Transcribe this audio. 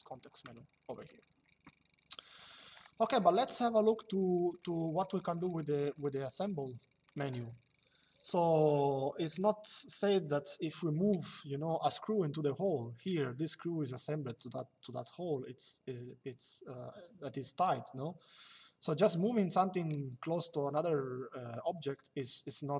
context menu over here. Okay, but let's have a look to what we can do with the assemble menu. So it's not said that if we move, you know, a screw into the hole here, this screw is assembled to that hole. That is tight, no? So just moving something close to another object is not